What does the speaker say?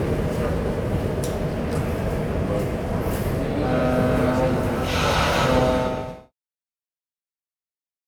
(no speech)